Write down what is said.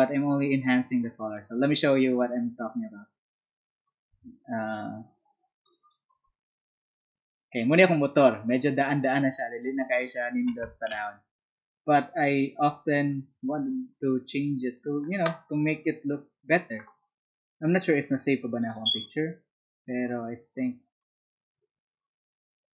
but I'm only enhancing the color. So let me show you what I'm talking about. Okay, muna akong motor. Medyo daan-daan na siya. Dili na kayo siya nindot panahon. But I often wanted to change it to, you know, to make it look better. I'm not sure if na-save pa ba na ako ang picture. Pero I think